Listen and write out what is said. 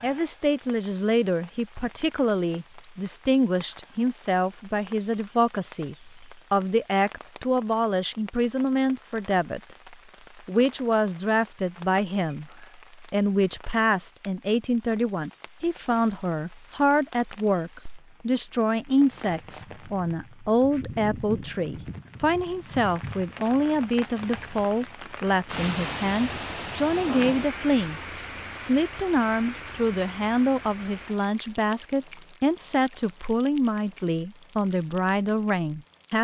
As a state legislator, he particularly distinguished himself by his advocacy of the act to abolish imprisonment for debt, which was drafted by him, and which passed in 1831. He found her hard at work destroying insects on an old apple tree. Finding himself with only a bit of the pole left in his hand, Johnny gave it a fling, slipped an arm through the handle of his lunch basket, and set to pulling mightily on the bridle rein.